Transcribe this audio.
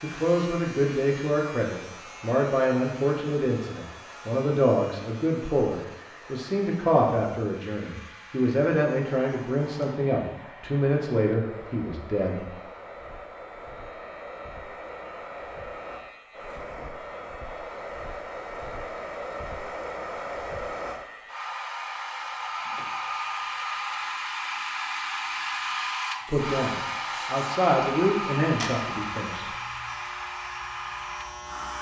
We close with a good day to our credit, marred by an unfortunate incident. One of the dogs, a good puller, was seen to cough after a journey. He was evidently trying to bring something up. 2 minutes later he was dead. Put down. Outside, the roof and ends have to be finished.